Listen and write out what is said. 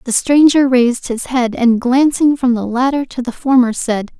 The stranger raised his head and, glancing from the latter to the former, said,